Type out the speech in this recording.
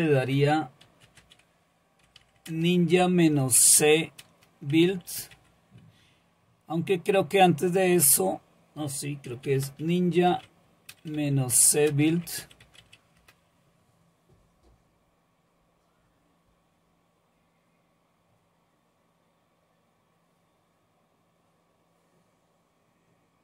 le daría ninja -c build, aunque creo que antes de eso, no, sí, creo que es ninja -c build.